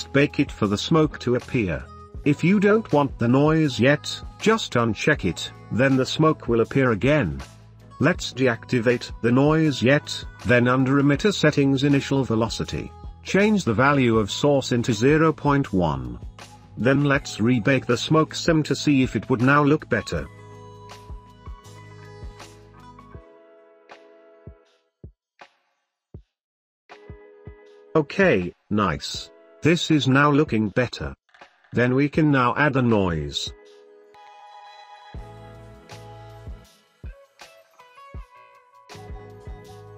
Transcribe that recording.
just bake it for the smoke to appear. If you don't want the noise yet, just uncheck it, then the smoke will appear again. Let's deactivate the noise yet, then under emitter settings initial velocity, change the value of source into 0.1. Then let's rebake the smoke sim to see if it would now look better. Okay, nice. This is now looking better. Then we can now add the noise.